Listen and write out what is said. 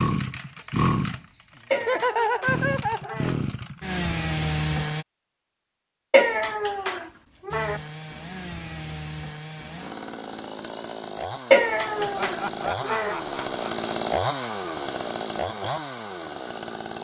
(no speech)